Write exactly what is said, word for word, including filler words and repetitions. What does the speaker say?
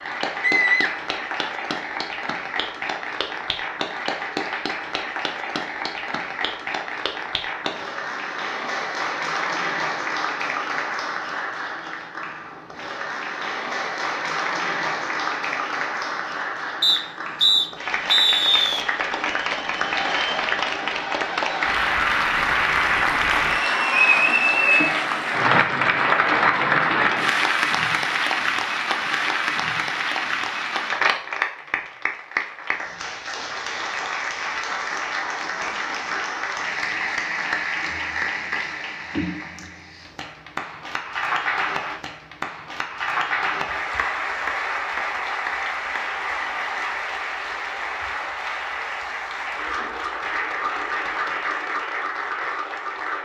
(no speech)